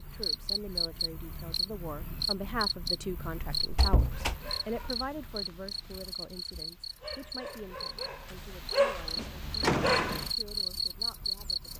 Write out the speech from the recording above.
troops and the military details of the war on behalf of the two contracting powers, and it provided for diverse political incidents which might be important and to which airlines could or should not be applicable.